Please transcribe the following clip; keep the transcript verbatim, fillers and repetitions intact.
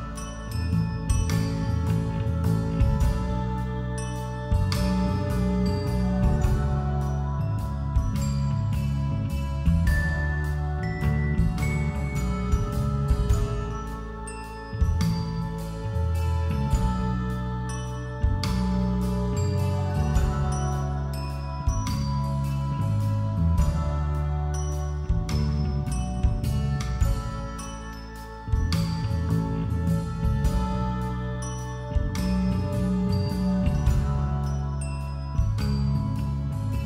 (no speech)